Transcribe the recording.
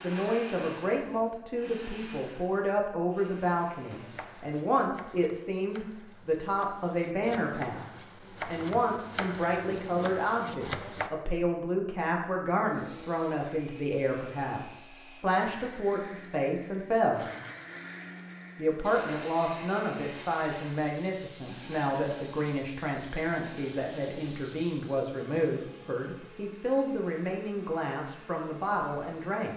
The noise of a great multitude of people poured up over the balcony, and once it seemed the top of a banner path, and once some brightly colored object, a pale blue cap or garment thrown up into the air perhaps, flashed athwart the space and fell. The apartment lost none of its size and magnificence now that the greenish transparency that had intervened was removed. He filled the remaining glass from the bottle and drank.